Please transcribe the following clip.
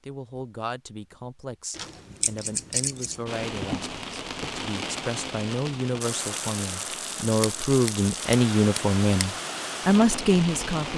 They will hold God to be complex and of an endless variety of aspects, to be expressed by no universal formula, nor approved in any uniform manner. I must gain his confidence.